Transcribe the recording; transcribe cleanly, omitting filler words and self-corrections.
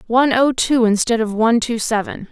102 instead of 127.